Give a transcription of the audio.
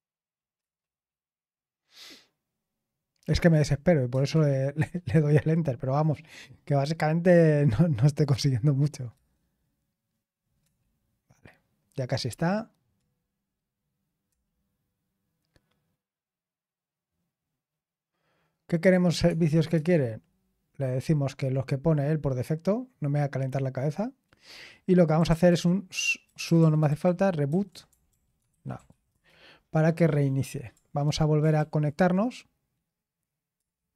Es que me desespero y por eso le doy al enter, pero vamos, que básicamente no estoy consiguiendo mucho. Vale, ya casi está. ¿Qué queremos servicios que quieren? Le decimos que los que pone él por defecto, no me va a calentar la cabeza. Y lo que vamos a hacer es un sudo, no me hace falta, reboot, no, para que reinicie. Vamos a volver a conectarnos.